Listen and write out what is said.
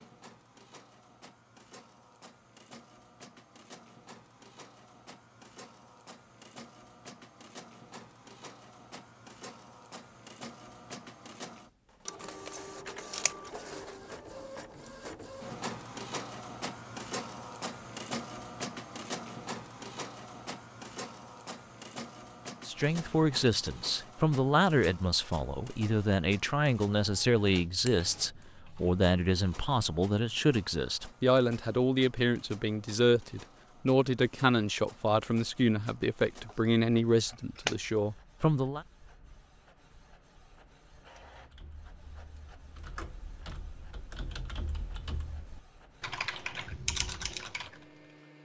Strength for existence. From the latter it must follow either that a triangle necessarily exists, or that it is impossible that it should exist. The island had all the appearance of being deserted, nor did a cannon shot fired from the schooner have the effect of bringing any resident to the shore. From the